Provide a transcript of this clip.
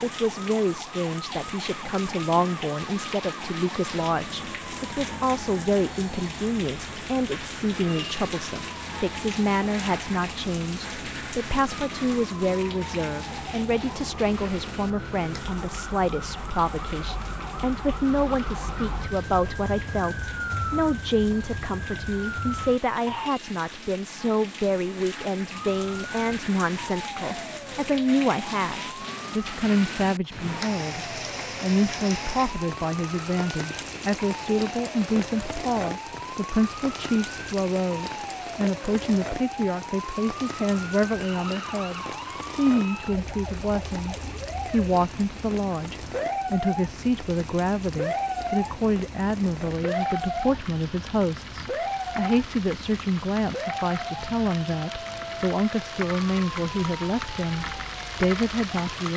It was very strange that he should come to Longbourn instead of to Lucas Lodge. It was also very inconvenient and exceedingly troublesome. Fix's manner had not changed, but Passepartout was very reserved, and ready to strangle his former friend on the slightest provocation. And with no one to speak to about what I felt, no Jane to comfort me and say that I had not been so very weak and vain and nonsensical as I knew I had. This cunning savage beheld, and instantly profited by his advantage. After a suitable and decent pause, the principal chiefs arose, and approaching the patriarch, they placed his hands reverently on their heads, seeming to entreat a blessing. He walked into the lodge, and took his seat with a gravity that accorded admirably with the deportment of his hosts. A hasty but searching glance sufficed to tell him that, though Uncas still remained where he had left him, David had not reappeared.